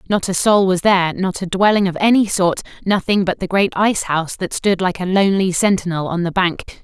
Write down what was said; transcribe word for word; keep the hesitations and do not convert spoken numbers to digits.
Not a soul was there, not a dwelling of any sort, nothing but the great ice house that stood like a lonely sentinel on the bank,